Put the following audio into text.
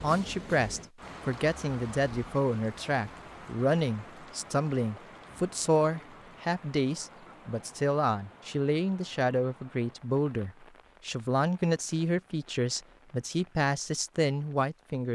On she pressed, forgetting the deadly foe on her track, running, stumbling, footsore, half-dazed, but still on. She lay in the shadow of a great boulder. Chauvelin could not see her features, but he passed his thin, white fingers